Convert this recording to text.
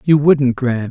you wouldn't grab.